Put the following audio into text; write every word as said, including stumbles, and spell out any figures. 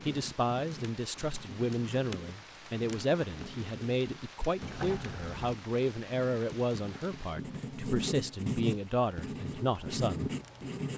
He despised and distrusted women generally, and it was evident he had made it quite clear to her how grave an error it was on her part to persist in being a daughter and not a son.